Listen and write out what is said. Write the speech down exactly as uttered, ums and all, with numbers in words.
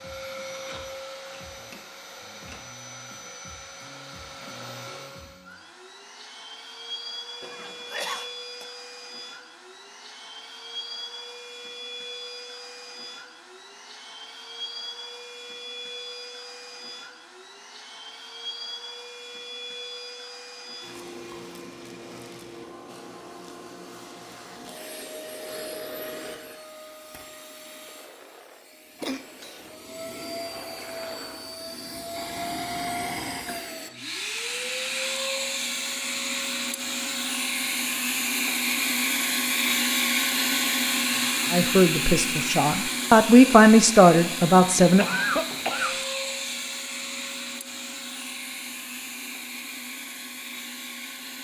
I heard the pistol shot. But we finally started about seven.